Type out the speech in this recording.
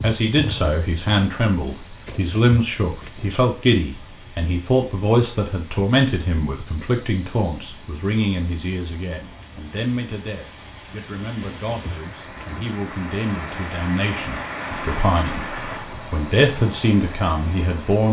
As he did so, his hand trembled, his limbs shook, he felt giddy, and he thought the voice that had tormented him with conflicting taunts was ringing in his ears again. "Condemn me to death, yet remember God lives, and he will condemn you to damnation," repining. When death had seemed to come, he had borne